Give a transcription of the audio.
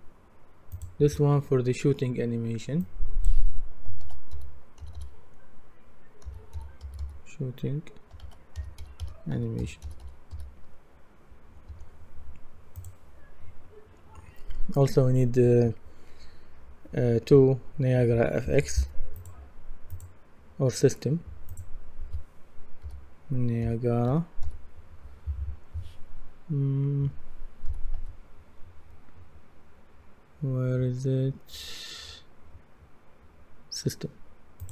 This one for the shooting animation. Shooting animation. Also we need 2 Niagara FX or system. Niagara where is it? System.